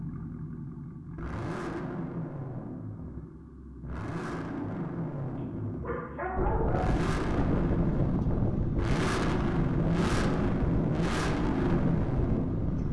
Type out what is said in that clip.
(no speech)